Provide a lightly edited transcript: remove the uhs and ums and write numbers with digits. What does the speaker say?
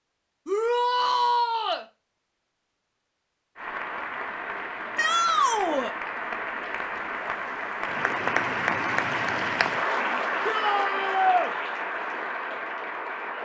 (no speech)